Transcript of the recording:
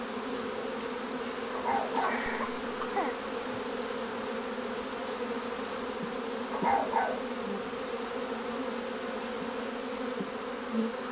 (no speech)